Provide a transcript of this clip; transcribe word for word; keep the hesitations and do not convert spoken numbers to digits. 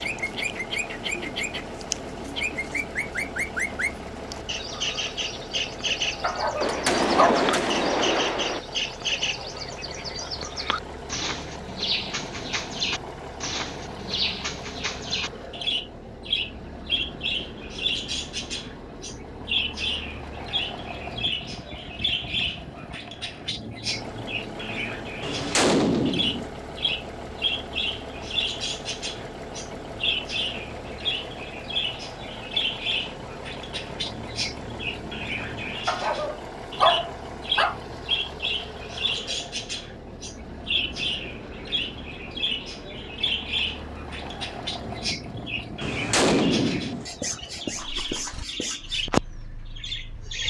(no speech)